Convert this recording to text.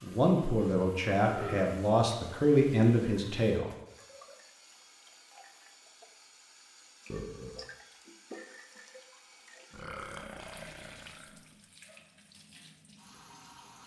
One poor little chap had lost the curly end of his tail.